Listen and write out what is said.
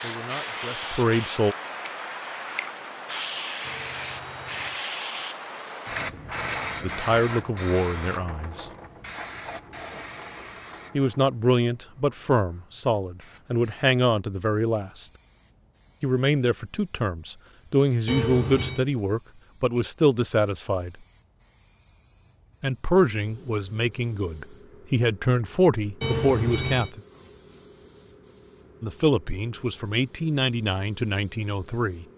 So we're not just parade soul. The tired look of war in their eyes. He was not brilliant, but firm, solid, and would hang on to the very last. He remained there for 2 terms, doing his usual good steady work, but was still dissatisfied. And Pershing was making good. He had turned 40 before he was captain. The Philippines was from 1899 to 1903.